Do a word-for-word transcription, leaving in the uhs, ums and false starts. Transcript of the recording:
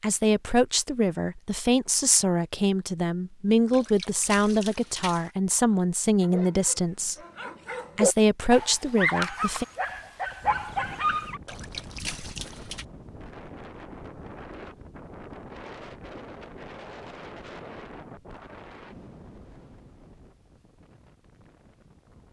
As they approached the river, the faint susurra came to them, mingled with the sound of a guitar and someone singing in the distance. As they approached the river, the fa-